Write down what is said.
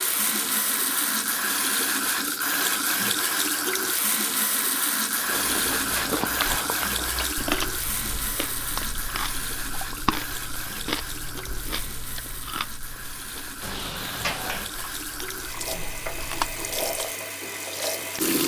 (no speech)